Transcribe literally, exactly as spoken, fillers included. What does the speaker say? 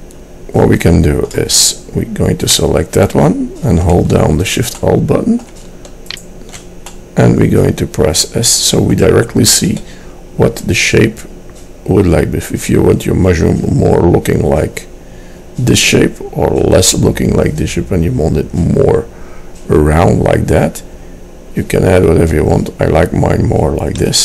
what we can do is we're going to select that one and hold down the Shift Alt button, and we're going to press S so we directly see what the shape would like. If, if you want your mushroom more looking like this shape or less looking like this shape, and you want it more round like that, you can add whatever you want. I like mine more like this.